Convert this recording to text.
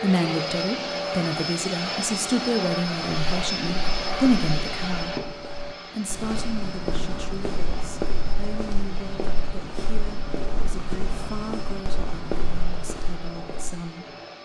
The man looked at it, then at the visitor, as he stood there waiting rather impatiently, then again at the car. And spotting whether she truly was, they only knew well that here was a grief far greater than the enormous table of its sun.